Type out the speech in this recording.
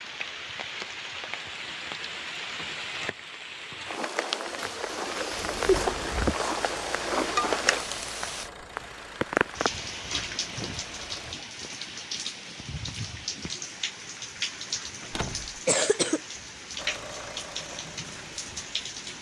(no speech)